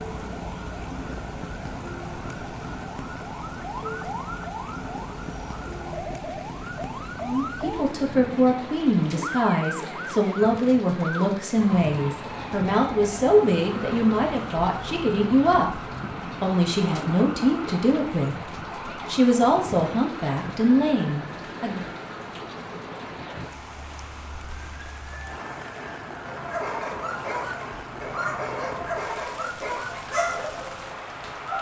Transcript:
People took her for a queen in disguise, so lovely were her looks and ways. Her mouth was so big that you might have thought she could eat you up, only she had no teeth to do it with. She was also humpbacked and lame.